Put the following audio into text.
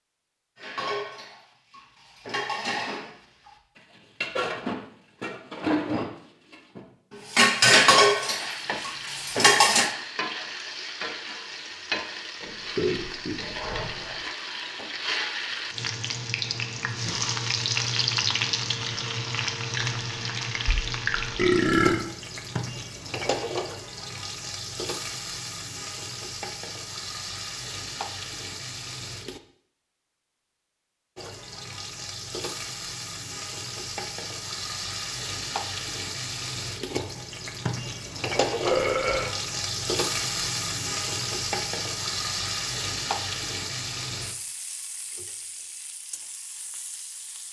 (no speech)